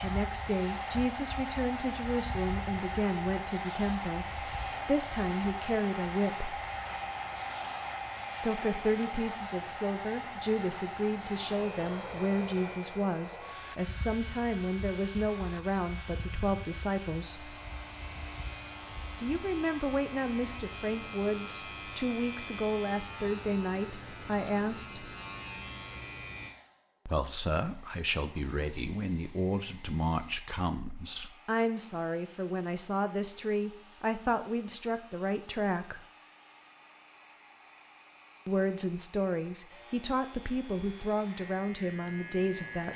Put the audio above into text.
The next day, Jesus returned to Jerusalem and again went to the temple. This time he carried a whip. Though for 30 pieces of silver, Judas agreed to show them where Jesus was, at some time when there was no one around but the 12 disciples. Do you remember waiting on Mr. Frank Woods 2 weeks ago last Thursday night? I asked. Well, sir, I shall be ready when the order to march comes. I'm sorry, for when I saw this tree, I thought we'd struck the right track. Words and stories, he taught the people who thronged around him on the days of that